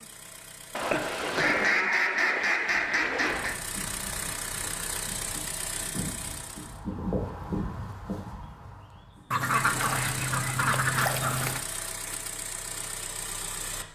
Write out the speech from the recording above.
(no speech)